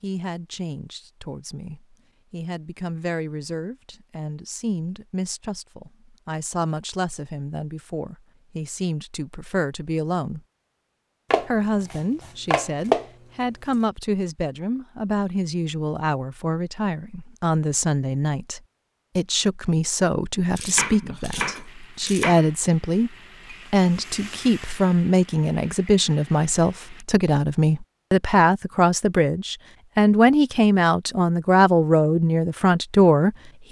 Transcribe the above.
He had changed towards me. He had become very reserved and seemed mistrustful. I saw much less of him than before. He seemed to prefer to be alone. Her husband, she said, had come up to his bedroom about his usual hour for retiring on the Sunday night. It shook me so to have to speak of that, she added simply, and to keep from making an exhibition of myself took it out of me. The path across the bridge, and when he came out on the gravel road near the front door,